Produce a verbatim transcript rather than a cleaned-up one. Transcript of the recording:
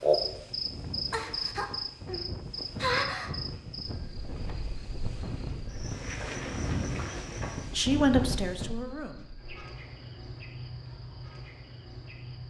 She went upstairs to her room.